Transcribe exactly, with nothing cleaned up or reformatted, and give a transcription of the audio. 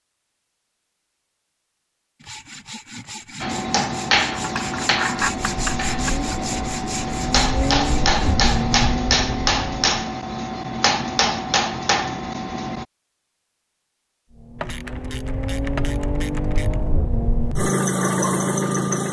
(no speech)